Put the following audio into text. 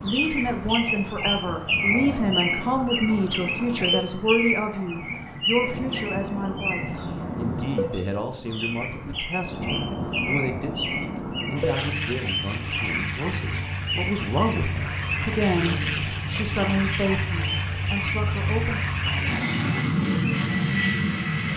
Leave him at once and forever. Leave him and come with me to a future that is worthy of you, your future as my wife. Indeed, they had all seemed remarkably taciturn, and when they did speak, undoubtedly very uncanny voices. What was wrong with them? Again, she suddenly faced me and struck her open.